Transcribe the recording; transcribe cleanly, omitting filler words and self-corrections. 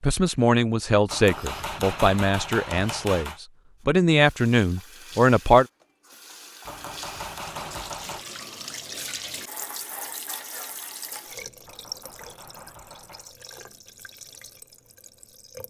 Christmas morning was held sacred, both by master and slaves, but in the afternoon, or in a part